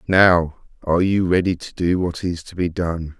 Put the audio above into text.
Now, are you ready to do what is to be done?